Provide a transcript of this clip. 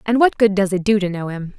And what good does it do to know him?